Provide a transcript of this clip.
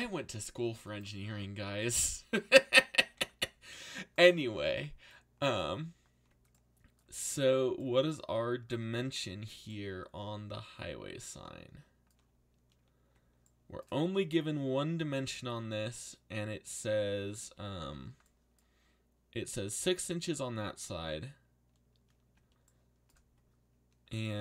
I went to school for engineering, guys. Anyway, so what is our dimension here on the highway sign? We're only given one dimension on this, and it says 6 inches on that side, and